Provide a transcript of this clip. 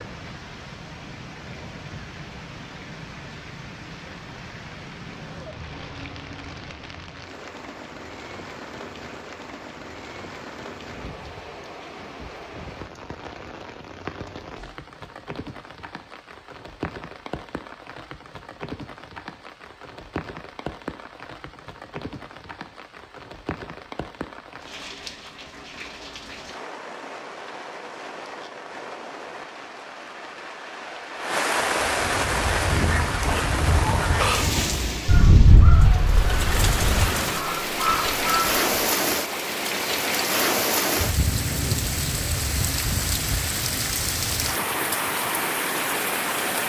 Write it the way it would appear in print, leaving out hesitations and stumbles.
(no speech)